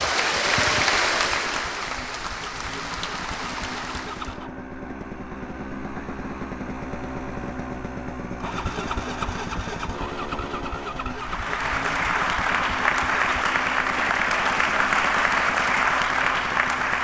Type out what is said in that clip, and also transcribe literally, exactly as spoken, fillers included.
(no speech)